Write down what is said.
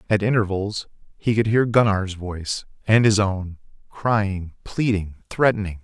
At intervals, he could hear Gunnar's voice and his own, crying, pleading, threatening.